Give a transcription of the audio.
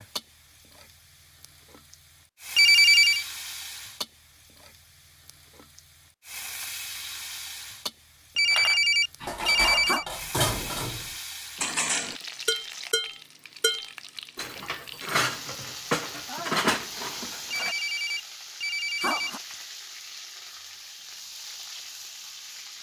(no speech)